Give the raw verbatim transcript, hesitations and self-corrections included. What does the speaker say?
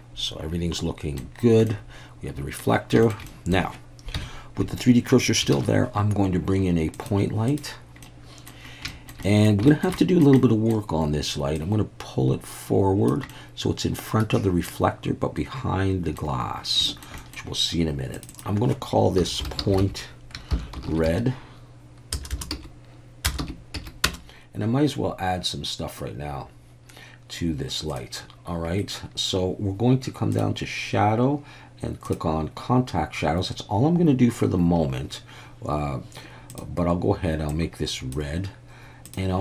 So everything's looking good. We have the reflector. Now, with the three D cursor still there, I'm going to bring in a point light. And we're going to have to do a little bit of work on this light. I'm going to pull it forward so it's in front of the reflector but behind the glass, which we'll see in a minute. I'm going to call this point red. And I might as well add some stuff right now to this light. All right, so we're going to come down to shadow and click on contact shadows. That's all I'm going to do for the moment. Uh, but I'll go ahead, I'll make this red. And I'll